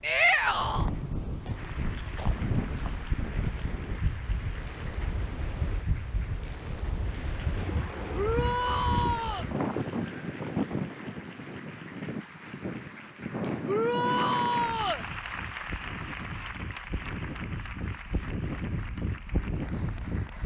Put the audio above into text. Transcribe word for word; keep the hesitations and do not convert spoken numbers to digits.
Ew!